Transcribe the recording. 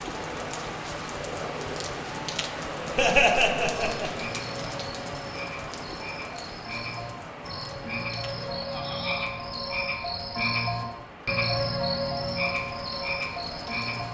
(no speech)